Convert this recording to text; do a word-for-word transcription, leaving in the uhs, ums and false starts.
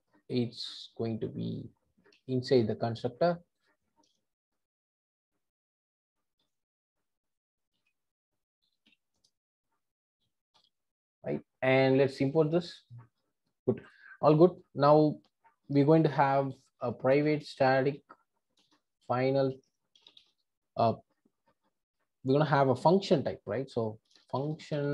it's going to be inside the constructor. Right, and let's import this. Good, all good. Now we're going to have a private static final. Uh, we're going to have a function type, right? So function